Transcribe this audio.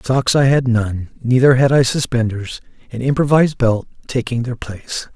Socks I had none, neither had I suspenders, an improvised belt taking their place.